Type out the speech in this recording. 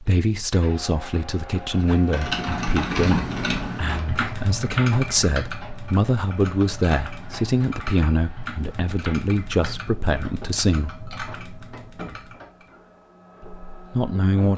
Davy stole softly to the kitchen window and peeked in, and, as the cow had said, Mother Hubbard was there, sitting at the piano and evidently just preparing to sing. Not knowing what